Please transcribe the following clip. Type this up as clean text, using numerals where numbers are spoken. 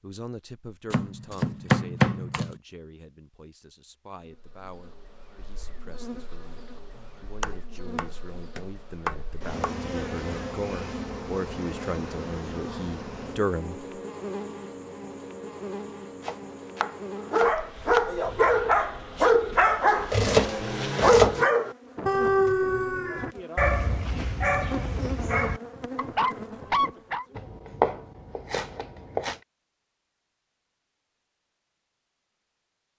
It was on the tip of Durham's tongue to say that no doubt Jerry had been placed as a spy at the Bower, but he suppressed this remark. He wondered if Julius really believed the man at the Bower to be Bernard Gore, or if he was trying to learn what he, Durham...